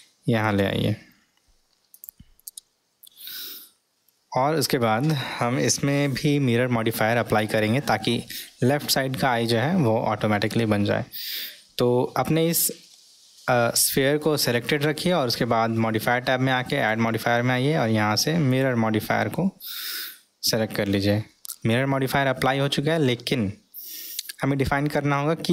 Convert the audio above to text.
यहाँ ले आइए। और उसके बाद हम इसमें भी मिरर मॉडिफायर अप्लाई करेंगे ताकि लेफ़्ट साइड का आई जो है वो ऑटोमेटिकली बन जाए। तो अपने इस स्फीयर को सिलेक्टेड रखिए और उसके बाद मॉडिफायर टैब में आके ऐड मॉडिफायर में आइए और यहाँ से मिरर मॉडिफायर को सेलेक्ट कर लीजिए। मिरर मॉडिफायर अप्लाई हो चुका है, लेकिन हमें डिफ़ाइन करना होगा कि